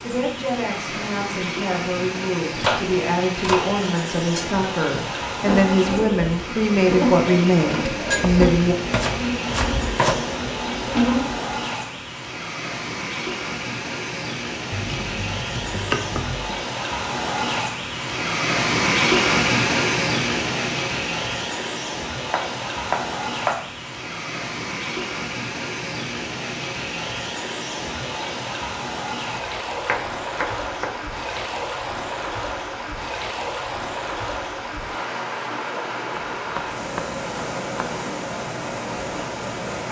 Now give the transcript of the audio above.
Red Jet-X has a cavalry group to be added to the ornaments of his conqueror, and then his women cremated what remained, omitting one.